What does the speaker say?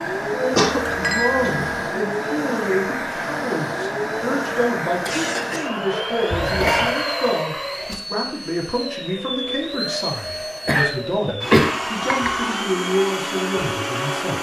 Rapidly approaching me from the cavern side. As the dog, he jumped into the nearest window himself.